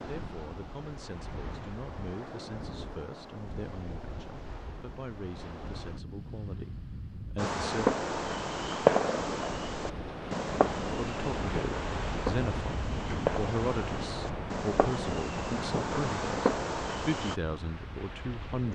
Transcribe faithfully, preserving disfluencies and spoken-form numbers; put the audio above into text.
Therefore, the common sensibles do not move the senses first of their own nature, but by reason of the sensible quality, as the serpent. Or to talk together, Xenophon, or Herodotus, or Percival, himself twenty thousand, fifty thousand, or two hundred